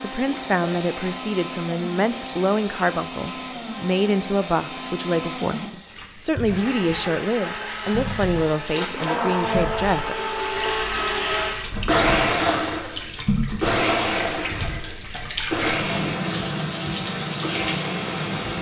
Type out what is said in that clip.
The prince found that it proceeded from an immense glowing carbuncle, made into a box, which lay before him. Certainly beauty is short-lived, and this funny little face in the green crepe dress